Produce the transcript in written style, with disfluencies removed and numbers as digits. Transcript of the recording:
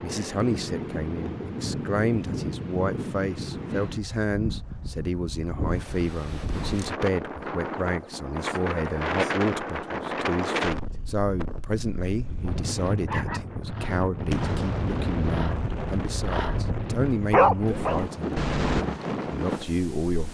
Mrs. Honeysett came in, exclaimed at his white face, felt his hands, said he was in a high fever, and put him to bed with wet rags on his forehead and hot water bottles to his feet. So, presently, he decided that it was cowardly to keep looking round, and besides, it only made him more frightened. Not you or your